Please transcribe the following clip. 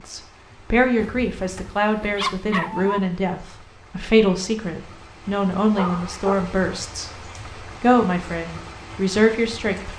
Bear your grief as the cloud bears within it ruin and death, a fatal secret, known only when the storm bursts. Go, my friend, reserve your strength